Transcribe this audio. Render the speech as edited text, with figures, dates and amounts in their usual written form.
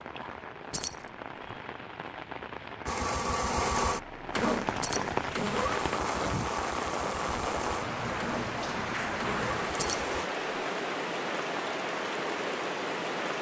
(no speech)